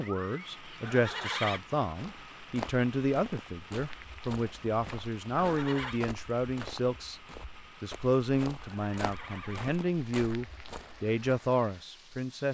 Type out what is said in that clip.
words addressed to Sabthang, he turned to the other figure, from which the officers now removed the enshrouding silks, disclosing to my now comprehending view Dejah Thoris, Princess